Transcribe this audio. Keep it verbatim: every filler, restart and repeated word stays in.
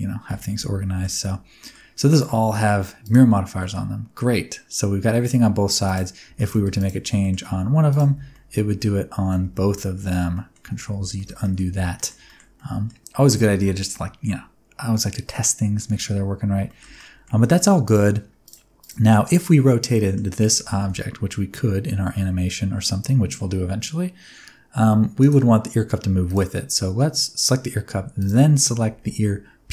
you know, have things organized. So, so those all have mirror modifiers on them. Great. So we've got everything on both sides. If we were to make a change on one of them, it would do it on both of them. Control Z to undo that. Um, always a good idea, just to like, you know, I always like to test things, make sure they're working right. Um, but that's all good. Now, if we rotated this object, which we could in our animation or something, which we'll do eventually, um, we would want the ear cup to move with it. So let's select the ear cup, then select the ear